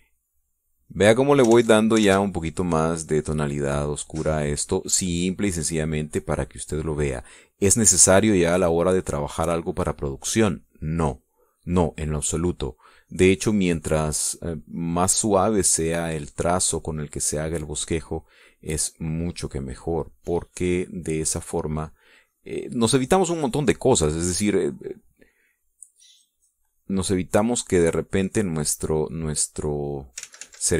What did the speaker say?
Vea cómo le voy dando ya un poquito más de tonalidad oscura a esto, simple y sencillamente para que usted lo vea. ¿Es necesario ya a la hora de trabajar algo para producción? No, en lo absoluto. De hecho, mientras más suave sea el trazo con el que se haga el bosquejo, es mucho que mejor, porque de esa forma nos evitamos un montón de cosas, es decir, nos evitamos que de repente nuestro cerebro